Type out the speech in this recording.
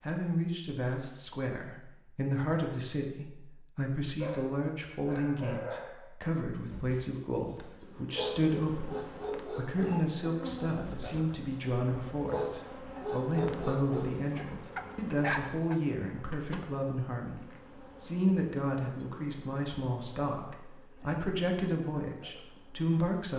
Having reached a vast square, in the heart of the city, I perceived a large folding gate, covered with plates of gold, which stood open. A curtain of silk stuff seemed to be drawn before it. A lamp hung over the entrance. I lived thus a whole year in perfect love and harmony. Seeing that God had increased my small stock, I projected a voyage, to embark some